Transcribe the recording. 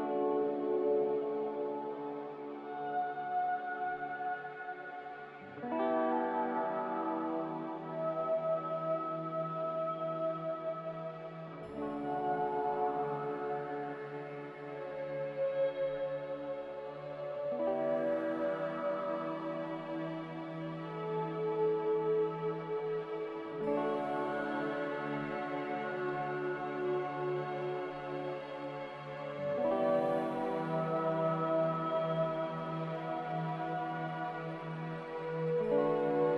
(no speech)